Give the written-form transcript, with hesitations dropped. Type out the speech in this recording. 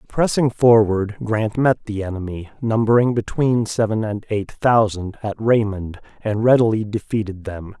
Pressing forward, Grant met the enemy, numbering between 7,000 and 8,000 at Raymond, and readily defeated them.